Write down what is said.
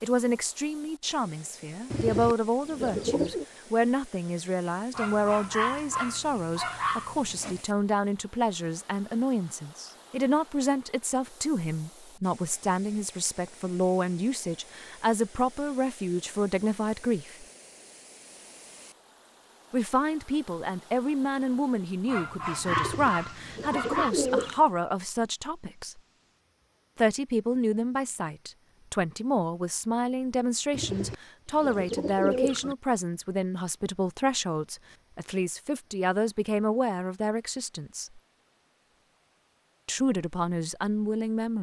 It was an extremely charming sphere, the abode of all the virtues, where nothing is realized and where all joys and sorrows are cautiously toned down into pleasures and annoyances. It did not present itself to him, notwithstanding his respect for law and usage, as a proper refuge for dignified grief. Refined people, and every man and woman he knew could be so described, had of course a horror of such topics. 30 people knew them by sight. 20 more, with smiling demonstrations, tolerated their occasional presence within hospitable thresholds. At least 50 others became aware of their existence. Intruded upon his unwilling memory.